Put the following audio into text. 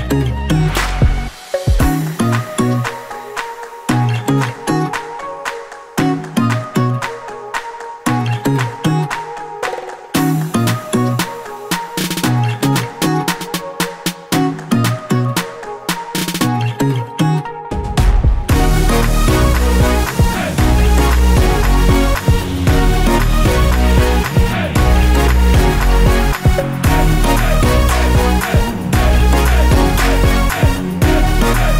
(no speech)